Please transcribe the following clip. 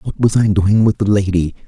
What was I doing with the lady?